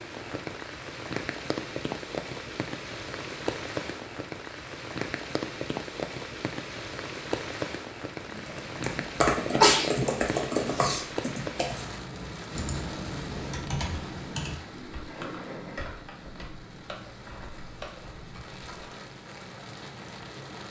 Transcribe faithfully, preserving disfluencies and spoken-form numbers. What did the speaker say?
(no speech)